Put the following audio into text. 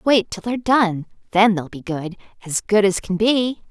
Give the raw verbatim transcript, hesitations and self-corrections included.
Wait till they're done. Then they'll be good, as good as can be.